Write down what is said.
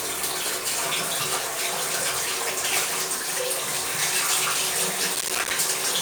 (no speech)